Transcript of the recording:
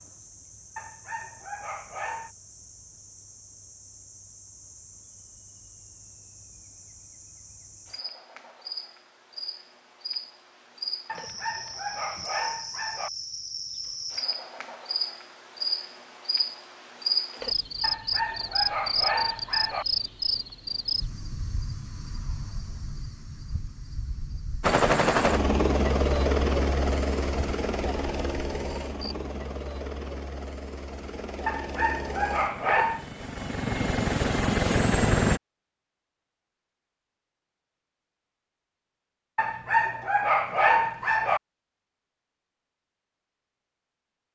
(no speech)